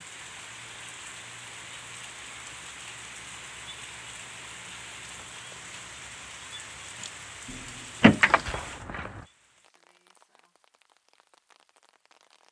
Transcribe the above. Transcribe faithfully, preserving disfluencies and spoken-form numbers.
(no speech)